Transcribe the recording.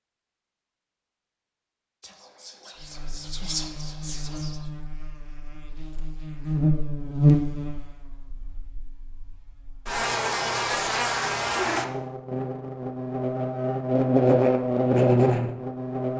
(no speech)